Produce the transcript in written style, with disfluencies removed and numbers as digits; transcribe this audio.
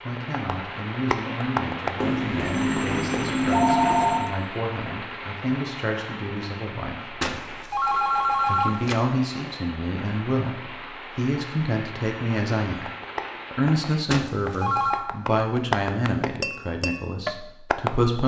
I cannot, and using only my intelligence and men against this prince and my poor hand, I can discharge the duties of a wife. I can be all he seeks in me, and will. He is content to take me as I am. Earnestness and fervour, by which I am animated, cried Nicholas, to postpone